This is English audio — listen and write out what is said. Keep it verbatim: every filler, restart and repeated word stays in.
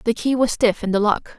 The key was stiff in the lock.